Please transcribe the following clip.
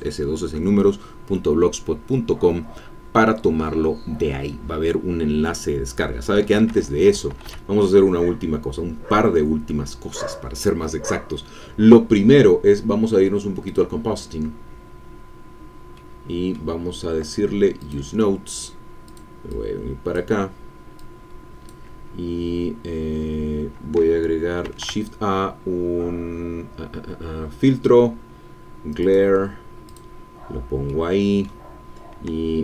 s12sinnúmeros.blogspot.com para tomarlo de ahí. Va a haber un enlace de descarga. Sabe que antes de eso vamos a hacer una última cosa, un par de últimas cosas para ser más exactos. Lo primero es, vamos a irnos un poquito al compositing y vamos a decirle use notes. Me voy a venir para acá y voy a agregar shift a un filtro glare, lo pongo ahí y